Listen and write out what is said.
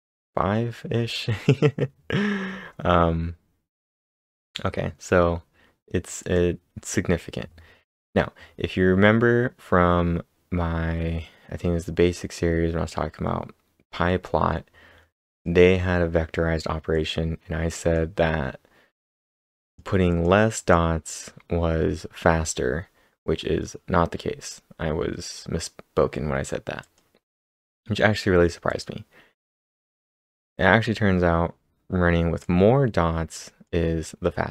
5-ish. Okay, so it's significant. Now, if you remember from my, I think it was the basic series when I was talking about PyPlot, they had a vectorized operation, and I said that putting less dots was faster, which is not the case. I was misspoken when I said that, which actually really surprised me. It actually turns out running with more dots is the fastest.